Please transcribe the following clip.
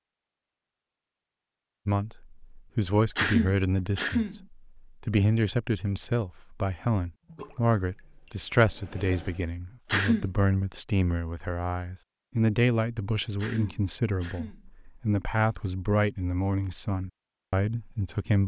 Mont, whose voice could be heard in the distance, to be intercepted himself by Helen. Margaret, distressed at the day's beginning, followed the Bournemouth steamer with her eyes. In the daylight the bushes were inconsiderable, and the path was bright in the morning sun. And took him